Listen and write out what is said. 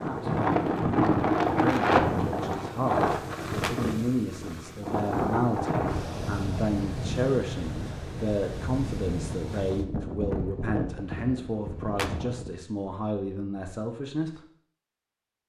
heart, in unison of their morality, and then cherishing the confidence that they will repent and henceforth prize justice more highly than their selfishness.